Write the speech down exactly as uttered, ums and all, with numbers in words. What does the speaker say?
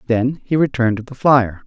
Then he returned to the flyer.